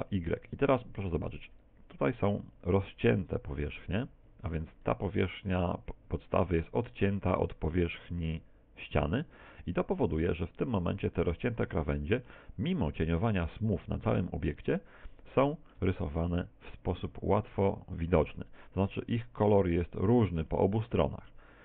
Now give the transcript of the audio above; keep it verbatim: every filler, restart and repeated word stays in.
Y. I teraz proszę zobaczyć, tutaj są rozcięte powierzchnie, a więc ta powierzchnia podstawy jest odcięta od powierzchni ściany i to powoduje, że w tym momencie te rozcięte krawędzie, mimo cieniowania smów na całym obiekcie, są rysowane w sposób łatwo widoczny. To znaczy ich kolor jest różny po obu stronach.